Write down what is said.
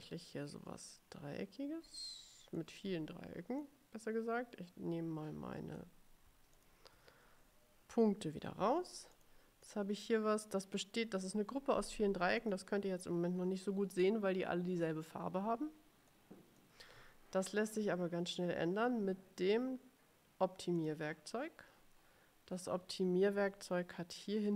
eigentlich hier sowas Dreieckiges mit vielen Dreiecken, besser gesagt. Ich nehme mal meine Punkte wieder raus. Jetzt habe ich hier was, das ist eine Gruppe aus vielen Dreiecken. Das könnt ihr jetzt im Moment noch nicht so gut sehen, weil die alle dieselbe Farbe haben. Das lässt sich aber ganz schnell ändern mit dem Optimierwerkzeug. Das Optimierwerkzeug hat hier